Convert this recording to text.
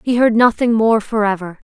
He heard nothing more forever.